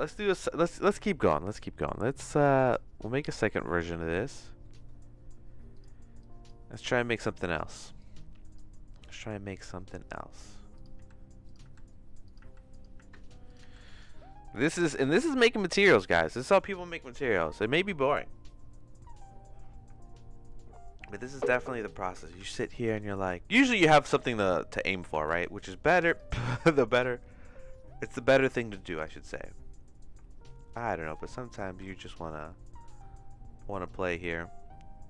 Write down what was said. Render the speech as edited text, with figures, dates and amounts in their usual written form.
let's do a, let's keep going. Let's keep going. Let's we'll make a second version of this. Let's try and make something else. Let's try and make something else. This is making materials, guys. This is how people make materials. It may be boring, but this is definitely the process. You sit here and you're like, usually you have something to aim for, right? Which is better. It's the better thing to do, I should say. I don't know, but sometimes you just wanna play here.